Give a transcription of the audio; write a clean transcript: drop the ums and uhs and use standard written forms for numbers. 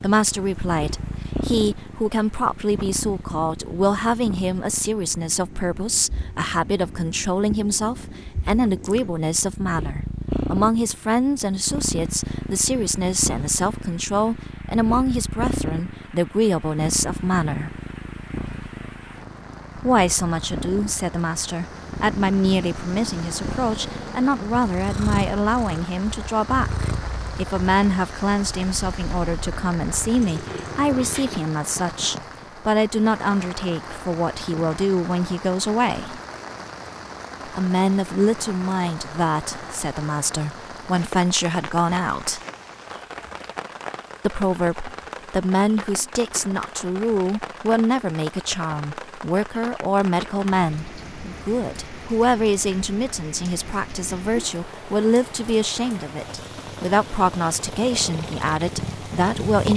The master replied, "He who can properly be so called will have in him a seriousness of purpose, a habit of controlling himself, and an agreeableness of manner. Among his friends and associates, the seriousness and the self-control, and among his brethren, the agreeableness of manner." "Why so much ado," said the master, "at my merely permitting his approach, and not rather at my allowing him to draw back? If a man have cleansed himself in order to come and see me, I receive him as such, but I do not undertake for what he will do when he goes away." "A man of little mind that," said the master, when Fan Shih had gone out. The proverb, "The man who sticks not to rule will never make a charm, worker or medical man. Good. Whoever is intermittent in his practice of virtue will live to be ashamed of it. Without prognostication," he added, "that will